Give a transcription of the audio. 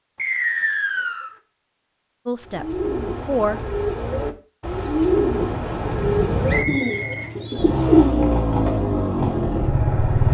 Full step 4.